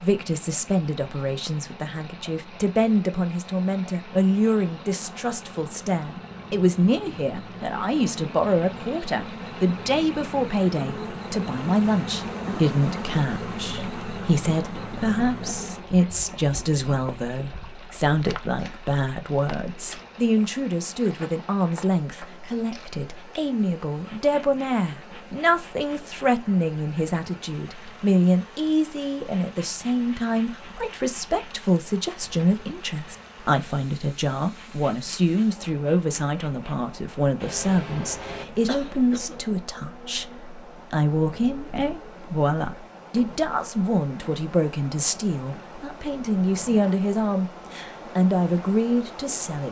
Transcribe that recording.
Victor suspended operations with the handkerchief to bend upon his tormentor a luring, distrustful stare. "It was near here that I used to borrow a quarter, the day before payday, to buy my lunch." "Didn't catch," he said. "Perhaps it's just as well, though. Sounded like bad words." The intruder stood within arm's length, collected, amiable, debonair. Nothing threatening in his attitude, merely an easy and at the same time quite respectful suggestion of interest. "I find it ajar. One assumes through oversight on the part of one of the servants it opens to a touch. I walk in, voila." He does want what he broke in to steal, that painting you see under his arm, and I've agreed to sell it